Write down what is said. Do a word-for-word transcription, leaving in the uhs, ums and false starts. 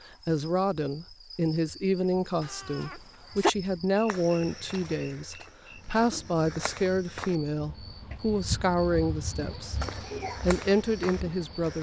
as Rawdon, in his evening costume, which he had now worn two days, passed by the scared female who was scouring the steps, and entered into his brother's